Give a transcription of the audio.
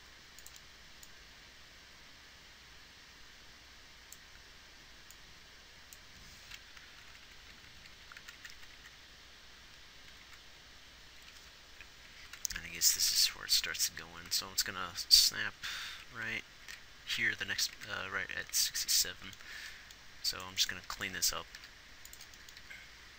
This is where it starts going, so it's gonna snap right here, the next right at 67. So I'm just gonna clean this up.